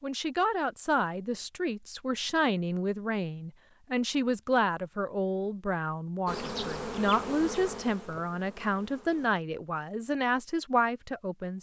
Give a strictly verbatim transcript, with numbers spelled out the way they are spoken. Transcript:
When she got outside the streets were shining with rain, and she was glad of her old brown waterproof. He did not lose his temper on account of the night it was, and asked his wife to open